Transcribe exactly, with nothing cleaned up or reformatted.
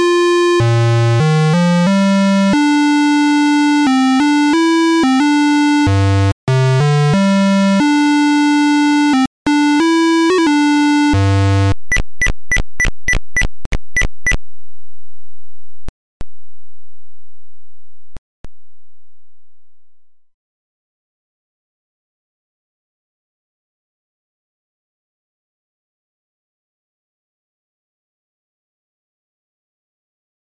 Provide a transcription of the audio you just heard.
(no speech)